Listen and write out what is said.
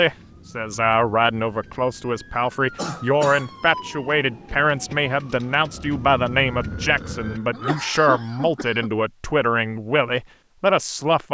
says riding over close to his palfrey. Your infatuated parents may have denounced you by the name of Jackson, but you sure molted into a twittering Willie. Let us slough